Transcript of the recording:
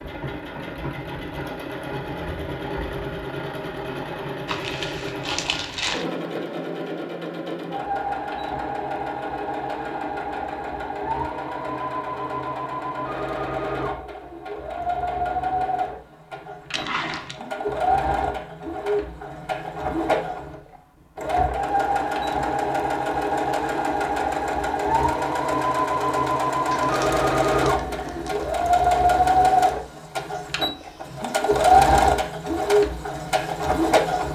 (no speech)